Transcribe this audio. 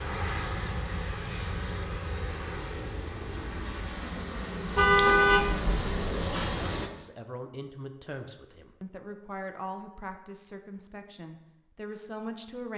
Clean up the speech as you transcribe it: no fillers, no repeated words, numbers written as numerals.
ever on intimate terms with him. That required all her practiced circumspection. There was so much to arrange.